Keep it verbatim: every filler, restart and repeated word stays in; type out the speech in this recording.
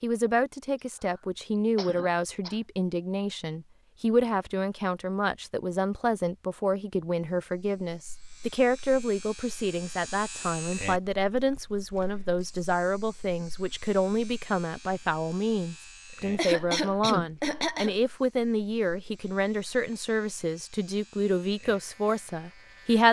He was about to take a step which he knew would arouse her deep indignation. He would have to encounter much that was unpleasant before he could win her forgiveness. The character of legal proceedings at that time implied that evidence was one of those desirable things which could only be come at by foul means, in favor of Milan, and if within the year he could render certain services to Duke Ludovico Sforza, he had